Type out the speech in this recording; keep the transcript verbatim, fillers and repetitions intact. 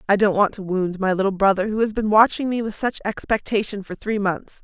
I don't want to wound my little brother who has been watching me with such expectation for three months.